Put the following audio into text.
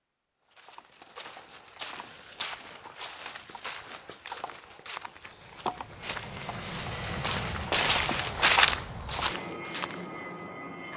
(no speech)